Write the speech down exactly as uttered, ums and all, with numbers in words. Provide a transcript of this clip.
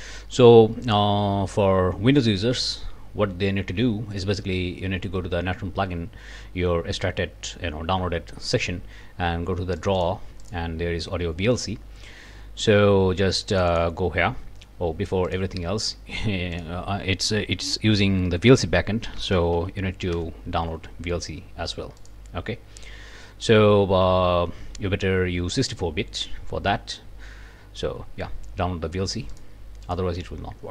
So uh, for Windows users, what they need to do is basically you need to go to the NetRun plugin, your extracted, you know, downloaded section, and go to the draw, and there is audio V L C. So just uh, go here. Oh, before everything else, uh, it's uh, it's using the V L C backend, so you need to download V L C as well. Okay, so uh, you better use sixty-four bit for that. So yeah, download the V L C, otherwise it will not work.